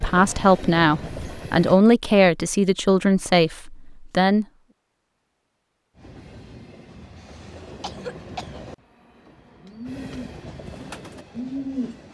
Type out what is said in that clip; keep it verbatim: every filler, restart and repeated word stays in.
past help now, and only care to see the children safe. Then